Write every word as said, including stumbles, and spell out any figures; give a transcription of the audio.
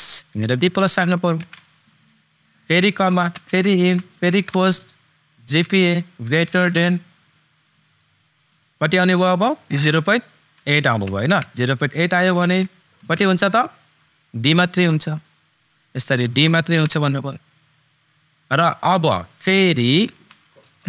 यहाँनिर B plus हाल्नु पर्यो फेरि कमा फेरि इन फेरि पोस्ट जीपीए ग्रेटर देन कति आउने भयो अब zero point eight आउनु भयो हैन zero point eight आयो भने कति हुन्छ त d मात्रै हुन्छ यसरी d मात्रै हुन्छ भन्नु पर्यो र अब फेरि